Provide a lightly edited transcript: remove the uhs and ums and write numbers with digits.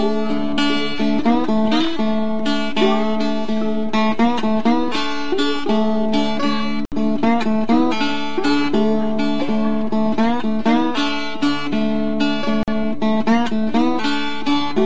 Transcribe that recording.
(no speech)